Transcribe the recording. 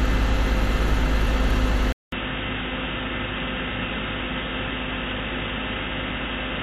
(no speech)